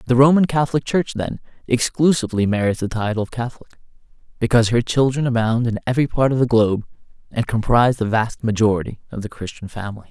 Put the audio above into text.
The Roman Catholic Church, then, exclusively merits the title of Catholic, because her children abound in every part of the globe and comprise the vast majority of the Christian family.